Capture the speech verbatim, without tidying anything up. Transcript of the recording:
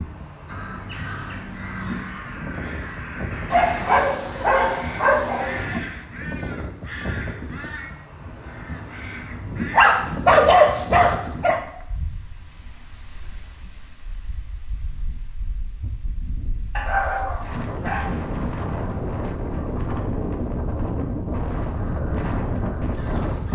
(no speech)